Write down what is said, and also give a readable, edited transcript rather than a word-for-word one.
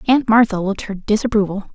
Aunt Martha looked her disapproval.